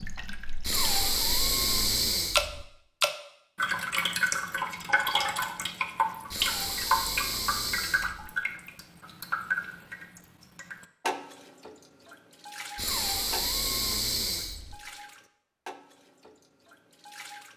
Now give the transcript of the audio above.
(no speech)